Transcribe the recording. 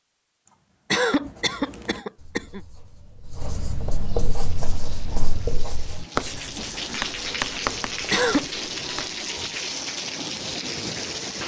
(no speech)